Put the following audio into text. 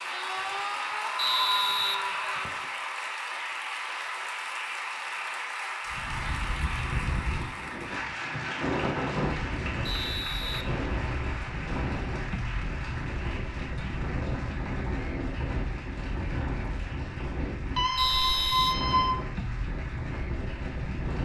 (no speech)